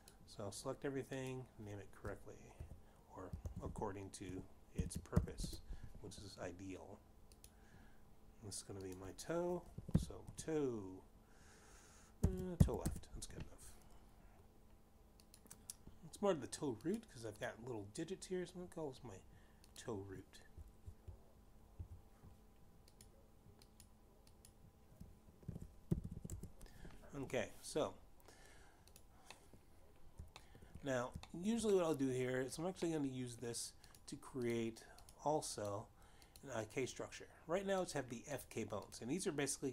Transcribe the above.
So I'll select everything, name it correctly, or according to its purpose, which is ideal. This is going to be my toe, so toe left, that's good enough. It's more of the toe root because I've got little digits here, so I'm going to call this my toe root. Okay, so now usually what I'll do here is I'm actually going to use this to create also a K structure. Right now it's have the FK bones, and these are basically